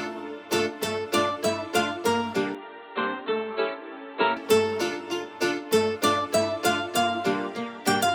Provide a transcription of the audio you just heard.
(no speech)